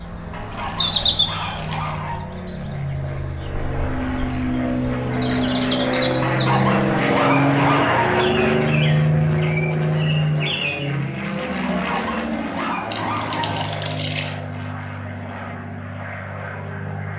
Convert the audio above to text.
(no speech)